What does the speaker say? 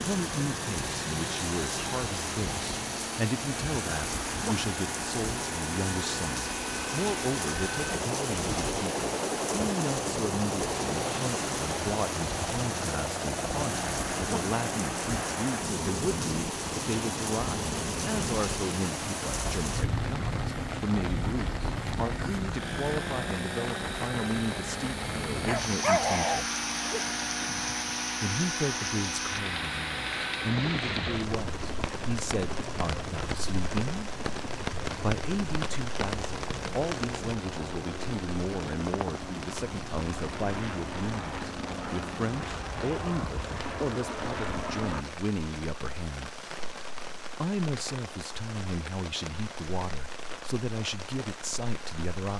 Come in the case in which you were as hard as this, and if you tell that, you shall get the souls of your youngest son. Moreover, the technicality of these people, being not so immediately encountered and brought into contrast and contact with the Latin Greek roots as they would be if they were derived, as are so many people like German technicalities, from native roots, are free to qualify and develop a final meaning distinct from their original intention. When he felt the birds call him, and knew that the day was, he said, "Art thou sleeping?" By AD 2000, all these languages will be tending more and more to be the second tongues of bilingual communities, with French or English, or less probably German, winning the upper hand. I myself was telling him how he should beat the water, so that I should give its sight to the other eye.